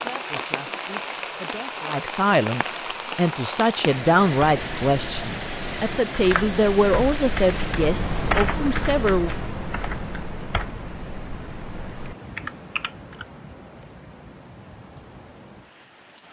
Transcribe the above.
That was just it, a death-like silence, and to such a downright question. At the table there were all the 30 guests, of whom several...